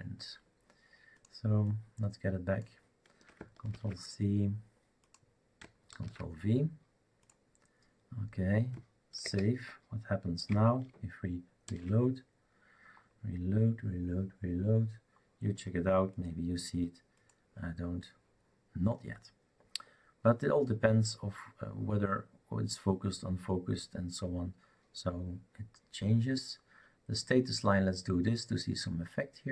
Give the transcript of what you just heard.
So let's get it back. Control C, Control V. Okay, save. What happens now if we reload? Reload. You check it out, maybe you see it. I don't, not yet. But it all depends of whether it's focused, unfocused, and so on. So it changes. The status line, let's do this to see some effect here.